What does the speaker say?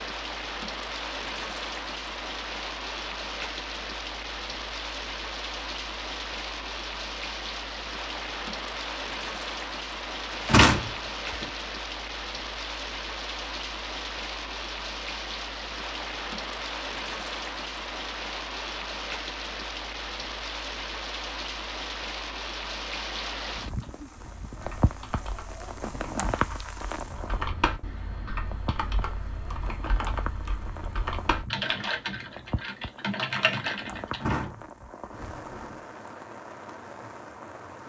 (no speech)